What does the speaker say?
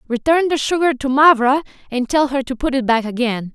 Return the sugar to Mavra and tell her to put it back again.